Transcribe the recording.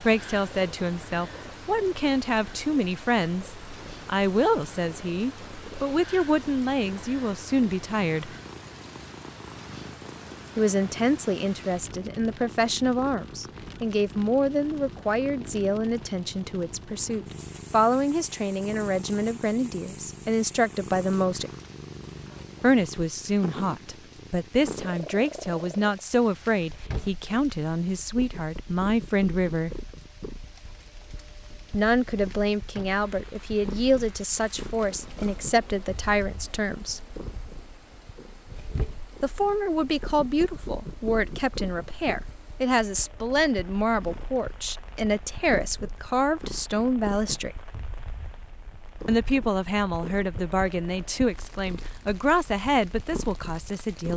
Drakestail said to himself, "One can't have too many friends." "I will," says he, "but with your wooden legs you will soon be tired." He was intensely interested in the profession of arms, and gave more than the required zeal and attention to its pursuit. Following his training in a regiment of grenadiers, and instructed by the most furnace was soon hot, but this time Drakestail was not so afraid. He counted on his sweetheart, my friend River. None could have blamed King Albert if he had yielded to such force and accepted the tyrant's terms. The former would be called beautiful were it kept in repair. It has a splendid marble porch and a terrace with carved stone balustrade. When the people of Hamel heard of the bargain, they too exclaimed, "A gross a head, but this will cost us a deal